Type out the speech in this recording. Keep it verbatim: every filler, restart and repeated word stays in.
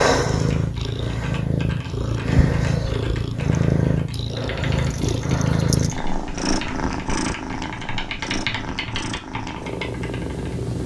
(no speech)